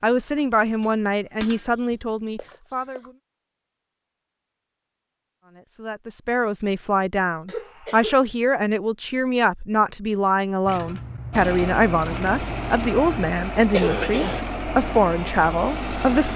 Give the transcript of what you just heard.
I was sitting by him one night, and he suddenly told me, "Father, on it so that the sparrows may fly down. I shall hear, and it will cheer me up not to be lying alone." Katerina Ivanovna, of the old man and Dmitri, of foreign travel, of the